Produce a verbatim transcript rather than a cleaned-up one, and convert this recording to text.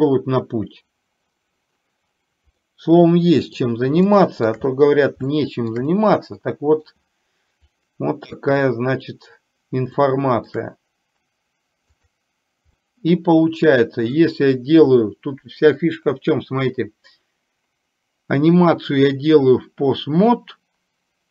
на путь. Словом, есть чем заниматься, а то говорят, нечем заниматься. Так вот, вот такая, значит, информация. И получается, если я делаю, тут вся фишка в чем, смотрите, анимацию я делаю в постмод,